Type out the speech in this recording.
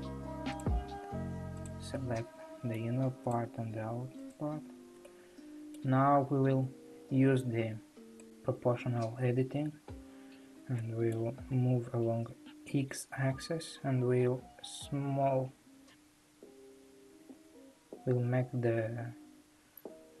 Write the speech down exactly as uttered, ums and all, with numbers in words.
select the inner part and the outer part. Now we will use the proportional editing, and we will move along x-axis, and we'll small we'll make the